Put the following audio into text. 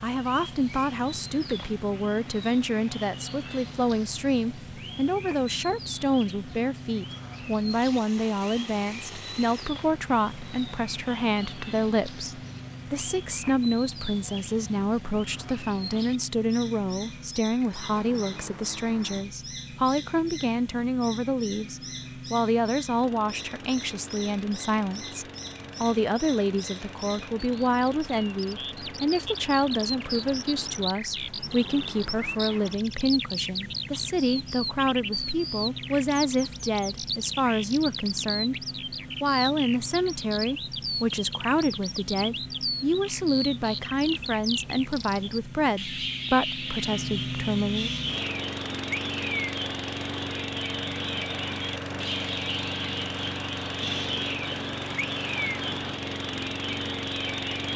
I have often thought how stupid people were to venture into that swiftly flowing stream, and over those sharp stones with bare feet. One by one they all advanced, knelt before Trot, and pressed her hand to their lips. The 6 snub-nosed princesses now approached the fountain and stood in a row, staring with haughty looks at the strangers. Polychrome began turning over the leaves, while the others all watched her anxiously and in silence. All the other ladies of the court will be wild with envy, and if the child doesn't prove of use to us, we can keep her for a living pincushion. The city, though crowded with people, was as if dead, as far as you were concerned, while in the cemetery, which is crowded with the dead, you were saluted by kind friends and provided with bread. But, protested Tourmaline,